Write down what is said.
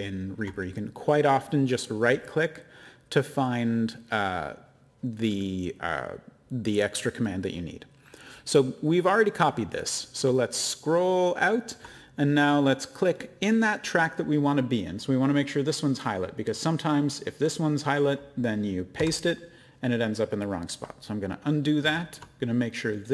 in Reaper. You can quite often just right-click to find the extra command that you need. So we've already copied this. So let's scroll out, and now let's click in that track that we want to be in. So we want to make sure this one's highlight, because sometimes if this one's highlight, then you paste it and it ends up in the wrong spot. So I'm going to undo that. I'm going to make sure